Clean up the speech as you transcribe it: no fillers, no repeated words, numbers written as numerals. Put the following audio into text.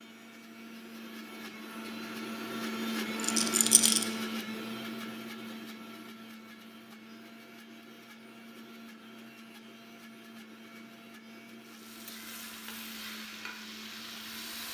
(no speech)